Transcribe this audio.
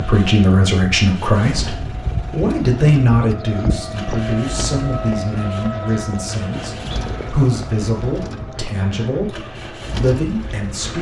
preaching the resurrection of Christ. Why did they not adduce and produce some of these many risen saints whose visible, tangible, living, and spiritual